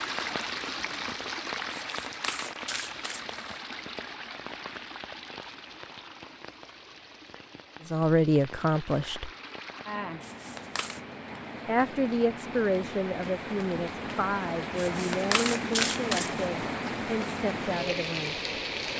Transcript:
is already accomplished. After the expiration of a few minutes, 5 were unanimously selected and stepped out of the ring.